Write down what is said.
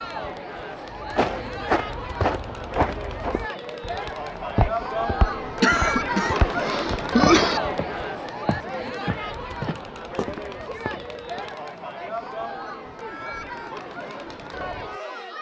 (no speech)